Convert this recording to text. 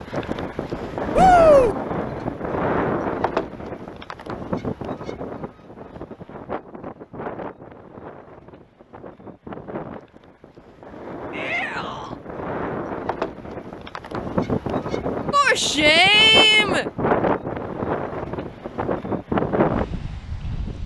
For shame!